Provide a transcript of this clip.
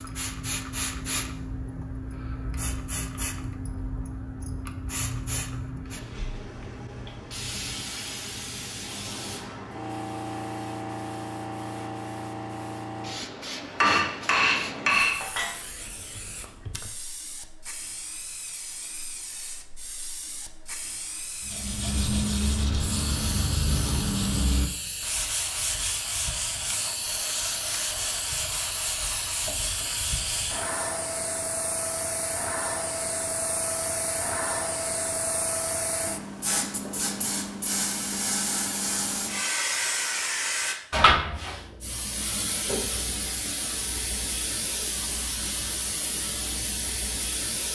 (no speech)